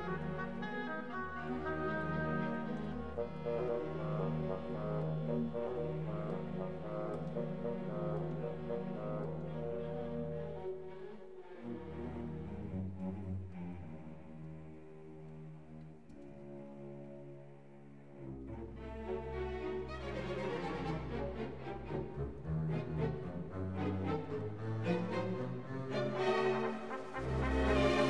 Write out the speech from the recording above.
(no speech)